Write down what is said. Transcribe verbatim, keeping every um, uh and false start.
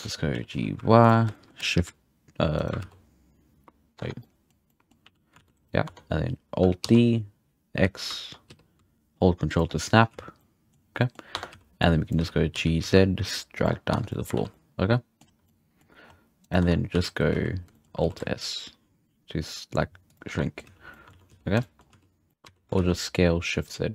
Let's go G Y, Shift, uh, wait. Yeah, and then Alt D, X, hold Control to snap. Okay, and then we can just go G Z, just drag down to the floor. Okay, and then just go Alt S to like shrink. Okay, or just scale Shift Z.